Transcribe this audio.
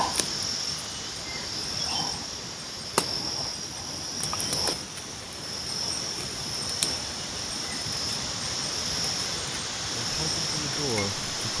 Door to